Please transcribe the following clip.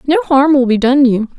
No harm will be done to you.